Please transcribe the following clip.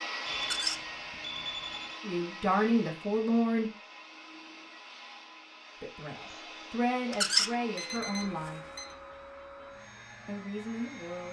You darning the forlorn but thread as gray as her own life. No reason in the world